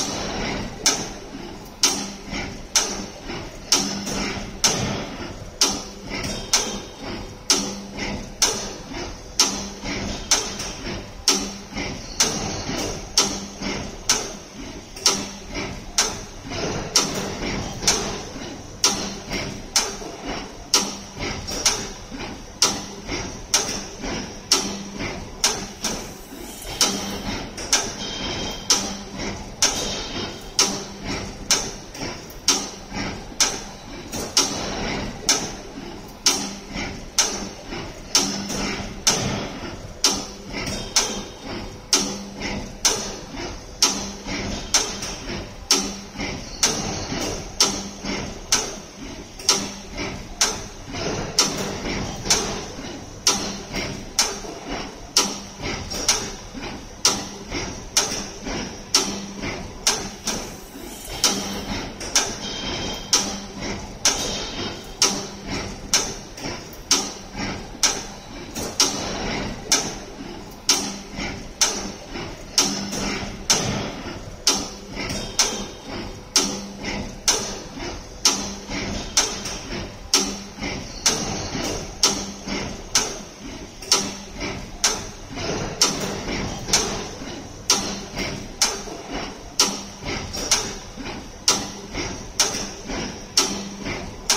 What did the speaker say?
(no speech)